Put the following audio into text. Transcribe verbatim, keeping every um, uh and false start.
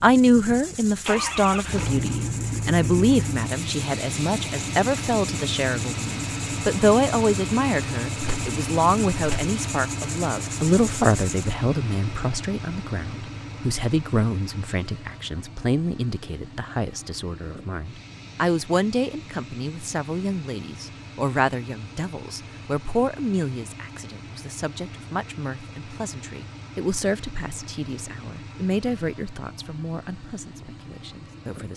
I knew her in the first dawn of her beauty, and I believe, madam, she had as much as ever fell to the share of a woman. But though I always admired her, it was long without any spark of love. A little farther they beheld a man prostrate on the ground, whose heavy groans and frantic actions plainly indicated the highest disorder of mind. I was one day in company with several young ladies, or rather young devils, where poor Amelia's accident was the subject of much mirth and pleasantry. It will serve to pass a tedious hour, and may divert your thoughts from more unpleasant speculations, but for the